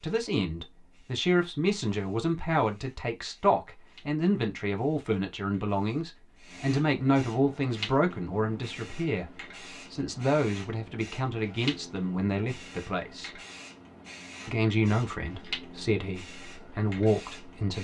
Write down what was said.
To this end, the sheriff's messenger was empowered to take stock and inventory of all furniture and belongings, and to make note of all things broken or in disrepair, since those would have to be counted against them when they left the place. "Games you know, friend," said he, and walked into